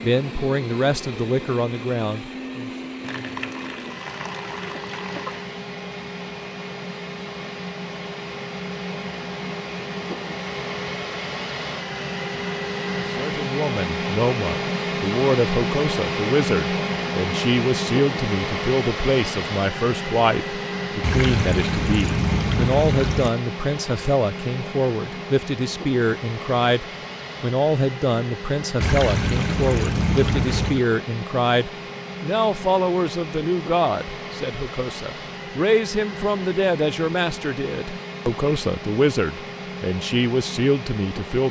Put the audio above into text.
Ben pouring the rest of the liquor on the ground. Certain woman, Noma, the ward of Hokosa, the wizard, and she was sealed to me to fill the place of my first wife, the queen that is to be. When all had done, the Prince Hafela came forward, lifted his spear, and cried, When all had done, the Prince Hafela came forward, lifted his spear, and cried, Now, followers of the new god, said Hokosa, raise him from the dead as your master did. Hokosa, the wizard, and she was sealed to me to fill